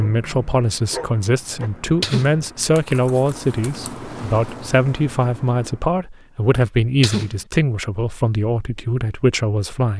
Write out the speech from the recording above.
Metropolis consists in two immense circular walled cities, about 75 miles apart, and would have been easily distinguishable from the altitude at which I was flying.